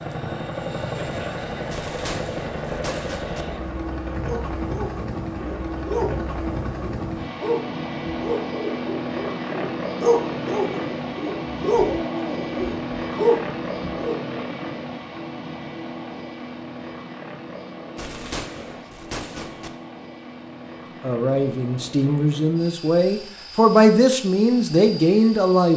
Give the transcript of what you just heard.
Arriving steamers in this way, for by this means they gained a livelihood.